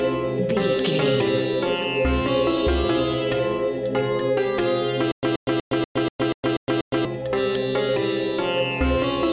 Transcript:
(no speech)